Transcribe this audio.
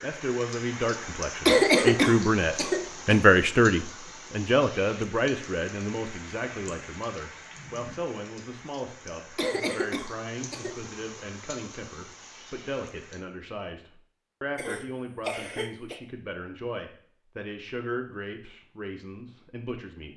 Esther was of a dark complexion, a true brunette, and very sturdy. Angelica, the brightest red and the most exactly like her mother, while Selwyn was the smallest cub, with a very prying, inquisitive, and cunning temper, but delicate and undersized. Thereafter, he only brought them things which she could better enjoy, that is, sugar, grapes, raisins, and butcher's meat.